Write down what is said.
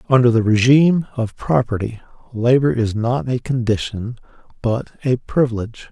Under the regime of property, labor is not a condition, but a privilege.